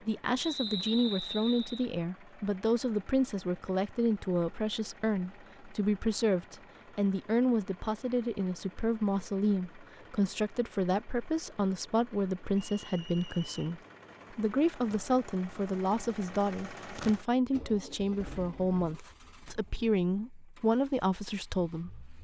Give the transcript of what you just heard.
The ashes of the genie were thrown into the air, but those of the princess were collected into a precious urn to be preserved, and the urn was deposited in a superb mausoleum, constructed for that purpose on the spot where the princess had been consumed. The grief of the Sultan for the loss of his daughter confined him to his chamber for a whole month. Appearing, one of the officers told him,